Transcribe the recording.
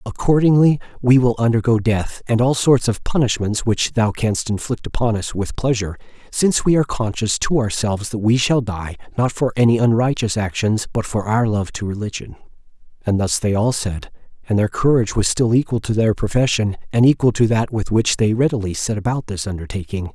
Accordingly, we will undergo death and all sorts of punishments which thou canst inflict upon us with pleasure, since we are conscious to ourselves that we shall die, not for any unrighteous actions, but for our love to religion." And thus they all said, and their courage was still equal to their profession, and equal to that with which they readily set about this undertaking.